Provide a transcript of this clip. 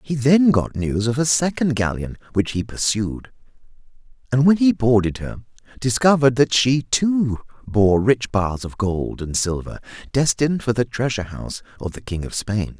He then got news of a second galleon, which he pursued, and when he boarded her, discovered that she too bore rich bars of gold and silver, destined for the treasure house of the King of Spain.